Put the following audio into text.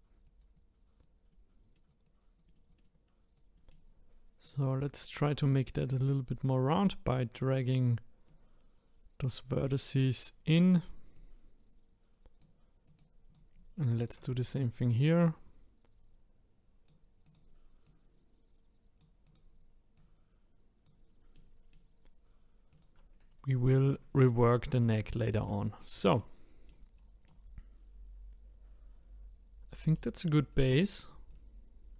So let's try to make that a little bit more round by dragging those vertices in. And let's do the same thing here. We will rework the neck later on. So I think that's a good base.